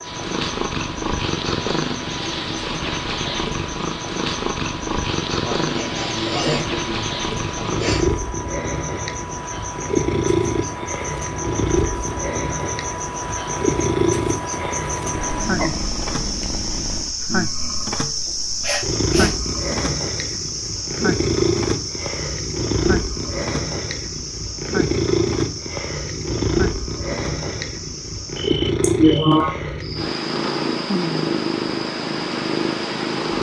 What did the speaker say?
(no speech)